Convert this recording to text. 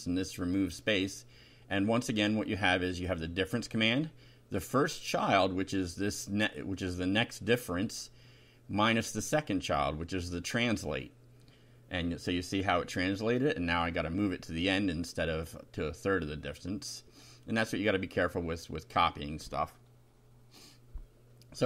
and this removes space. And once again, what you have is you have the difference command. The first child, which is the next difference, minus the second child, which is the translate. And so you see how it translated it, and now I got to move it to the end instead of to a third of the distance. And that's what you got to be careful with copying stuff.